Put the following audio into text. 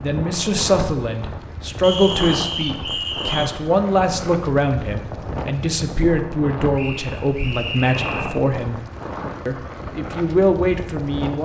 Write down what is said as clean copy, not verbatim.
Then Mr. Sutherland struggled to his feet, cast one last look around him, and disappeared through a door which had opened like magic before him. "If you will wait for me in